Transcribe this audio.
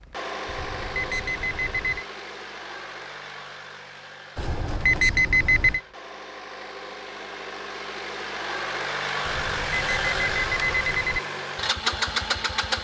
(no speech)